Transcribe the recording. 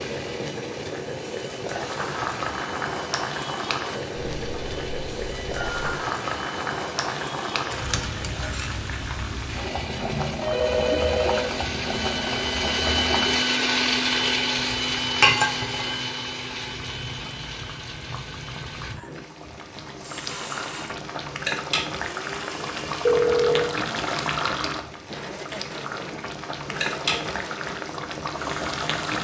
(no speech)